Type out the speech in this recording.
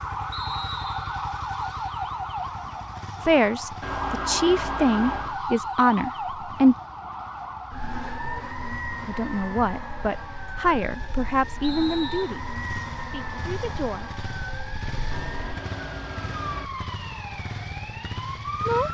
Fairs, the chief thing is honor, and I don't know what, but higher, perhaps even than duty. Speak through the door.